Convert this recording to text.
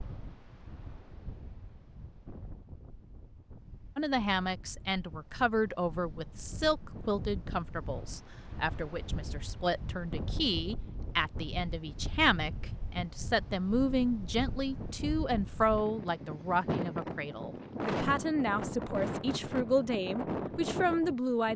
One of the hammocks and were covered over with silk quilted comfortables, after which Mr. Split turned a key at the end of each hammock and set them moving gently to and fro like the rocking of a cradle. The paten now supports each frugal dame, which from the blue-eyed